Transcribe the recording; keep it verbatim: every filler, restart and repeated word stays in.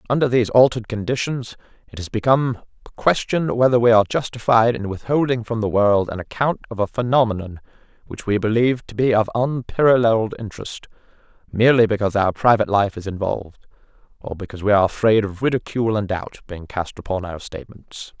Under these altered conditions, it has become a question whether we are justified in withholding from the world an account of a phenomenon which we believe to be of unparalleled interest, merely because our private life is involved, or because we are afraid of ridicule and doubt being cast upon our statements.